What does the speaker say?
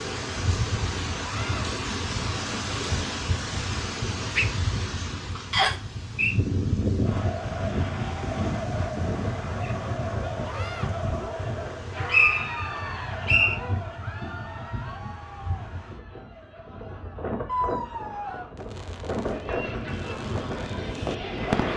(no speech)